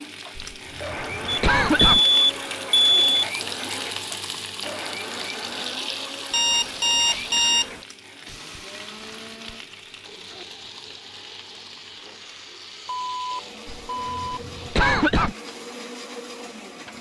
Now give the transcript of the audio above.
(no speech)